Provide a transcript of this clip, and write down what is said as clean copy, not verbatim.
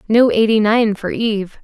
No 89 for Eve.